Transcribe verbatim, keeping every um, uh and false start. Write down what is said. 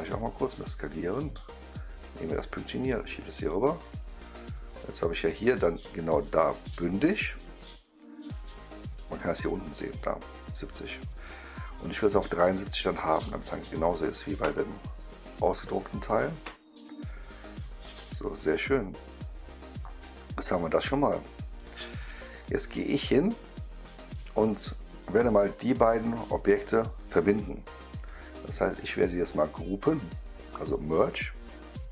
Ich auch mal kurz mal skalieren. Nehmen wir das Pünktchen hier, schiebe es hier rüber. Jetzt habe ich ja hier dann genau da bündig. Man kann es hier unten sehen, da siebzig. Und ich will es auf dreiundsiebzig dann haben, damit es dann genauso ist wie bei dem ausgedruckten Teil. So, sehr schön. Jetzt haben wir das schon mal. Jetzt gehe ich hin und werde mal die beiden Objekte verbinden. Das heißt, ich werde jetzt mal groupen, also Merge.